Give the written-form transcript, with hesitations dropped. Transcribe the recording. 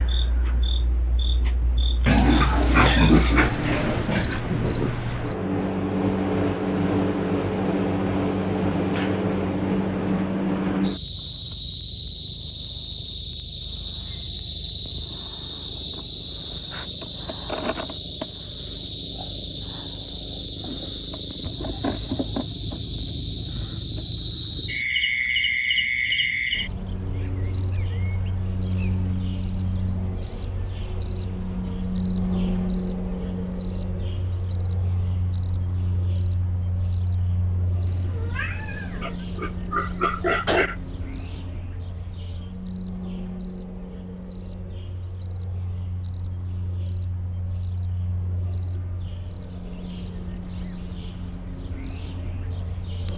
(no speech)